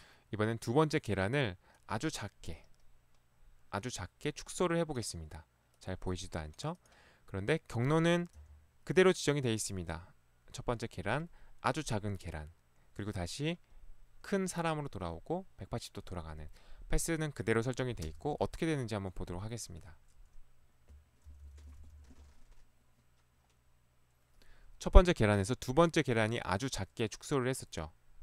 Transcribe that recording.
이번엔 두 번째 계란을 아주 작게 축소를 해보겠습니다. 잘 보이지도 않죠? 그런데 경로는 그대로 지정이 되어 있습니다. 첫 번째 계란, 아주 작은 계란, 그리고 다시 큰 사람으로 돌아오고 180도 돌아가는 패스는 그대로 설정이 되어 있고 어떻게 되는지 한번 보도록 하겠습니다. 첫 번째 계란에서 두 번째 계란이 아주 작게 축소를 했었죠.